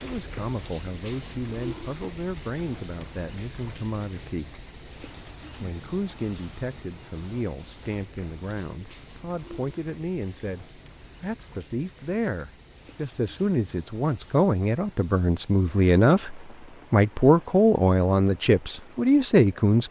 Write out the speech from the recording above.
It was comical how those two men puzzled their brains about that missing commodity. When Coonskin detected some meal stamped in the ground, Todd pointed at me and said, "That's the thief there. Just as soon as it's once going, it ought to burn smoothly enough. Might pour coal oil on the chips. What do you say, Coonskin?"